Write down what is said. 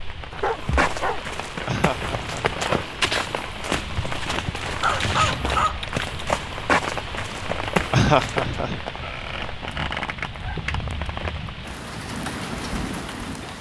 (no speech)